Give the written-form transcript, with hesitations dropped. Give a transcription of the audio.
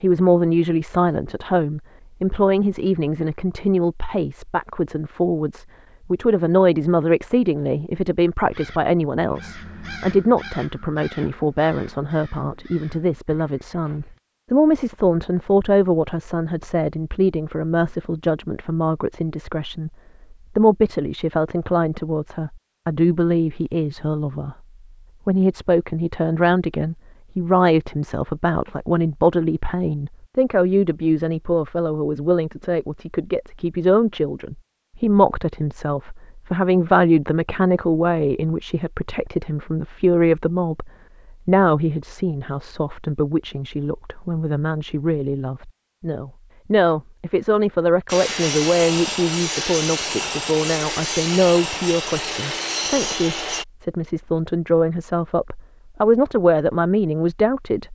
He was more than usually silent at home, employing his evenings in a continual pace backwards and forwards, which would have annoyed his mother exceedingly if it had been practised by anyone else, and did not tend to promote any forbearance on her part, even to this beloved son. The more Mrs. Thornton thought over what her son had said in pleading for a merciful judgment for Margaret's indiscretion, the more bitterly she felt inclined towards her. "I do believe he is her lover." When he had spoken, he turned round again. He writhed himself about like one in bodily pain. "Think how you'd abuse any poor fellow who was willing to take what he could get to keep his own children." He mocked at himself for having valued the mechanical way in which she had protected him from the fury of the mob. Now he had seen how soft and bewitching she looked when with a man she really loved. No, if it's only for the recollection of the way in which you've used the poor knobsticks before now, I say no to your question." "Thank you," said Mrs. Thornton, drawing herself up. "I was not aware that my meaning was doubted.